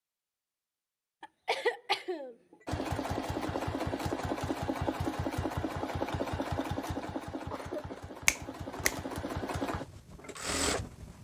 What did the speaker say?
(no speech)